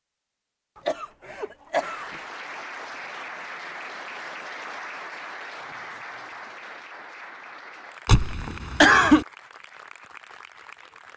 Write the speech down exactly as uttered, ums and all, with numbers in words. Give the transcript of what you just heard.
(no speech)